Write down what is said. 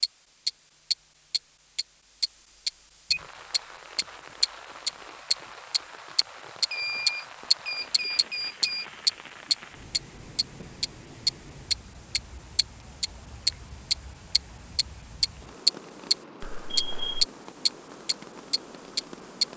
(no speech)